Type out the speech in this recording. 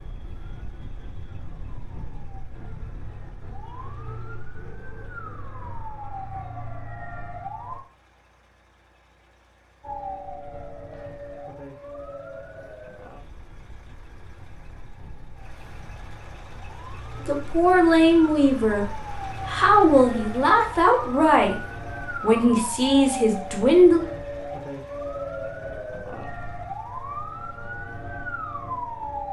The poor lame weaver, how will he laugh outright when he sees his dwindling...